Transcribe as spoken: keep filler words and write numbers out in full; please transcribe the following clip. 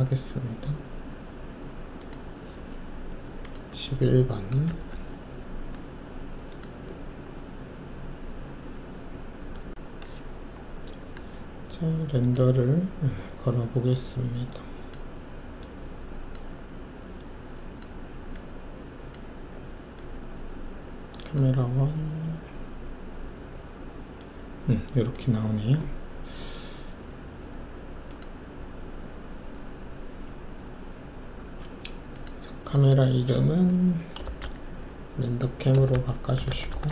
하겠습니다. 십일 번 자, 렌더를 걸어 보겠습니다. 카메라 원 음, 이렇게 나오네요. 카메라 이름은 랜더캠으로 바꿔주시고